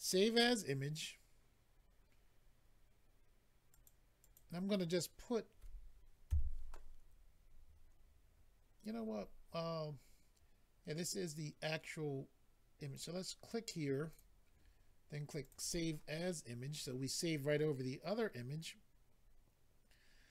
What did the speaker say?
Save as image. I'm going to just put, you know what? Yeah, this is the actual image. So let's click here, then click save as image. So we save right over the other image.